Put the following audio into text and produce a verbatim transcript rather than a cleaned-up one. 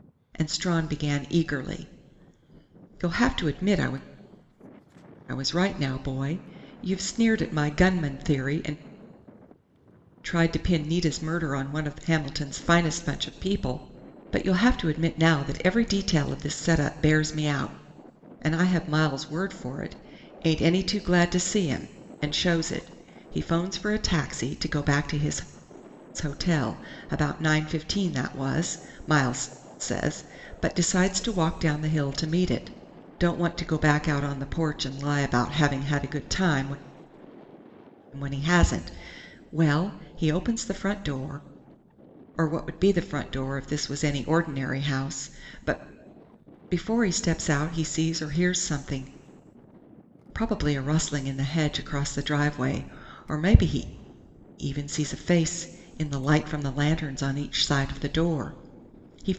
and Strawn began eagerly: "You'll have to admit I was right now, boy. You've sneered at my 'gunman theory' and tried to pin Nita's murder on one of Hamilton's finest bunch of people, but you'll have to admit now that every detail of this setup bears me out. And I have Miles' word for it. Ain't any too glad to see him, and shows it. He phones for a taxi to go back to his hotel about nine fifteen that was, Miles says, but decides to walk down the hill to meet it. Don't want to go back out on the porch and lie about having had a good time when he hasn't. Well, he opens the front door, or what would be the front door if this was any ordinary house, but before he steps out he sees or hears something, probably a rustling in the hedge across the driveway, or maybe he even sees a face in the light from the lanterns on each side of the door. He